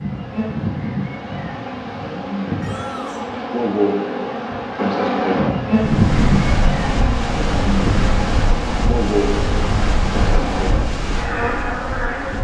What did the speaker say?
(no speech)